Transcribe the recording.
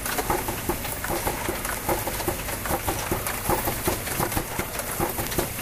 (no speech)